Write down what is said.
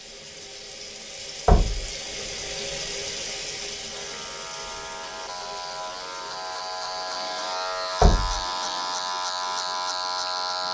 (no speech)